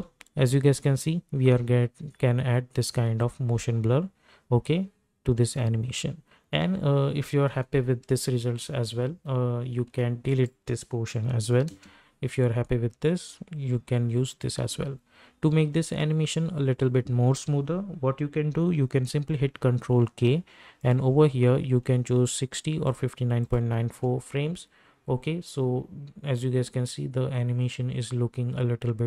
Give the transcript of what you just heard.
as you guys can see, we can add this kind of motion blur, okay, to this animation. And if you are happy with this results as well, you can delete this portion as well. If you are happy with this, you can use this as well. To make this animation a little bit more smoother, what you can do, you can simply hit Ctrl K, and over here you can choose 60 or 59.94 frames. Okay, so as you guys can see, the animation is looking a little bit